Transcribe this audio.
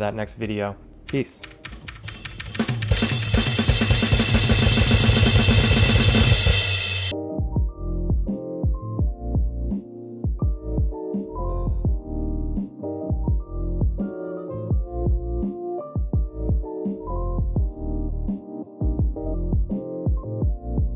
that next video. Peace.